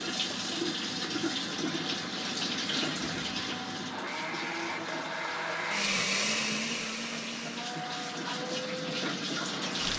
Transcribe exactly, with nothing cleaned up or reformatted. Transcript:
(no speech)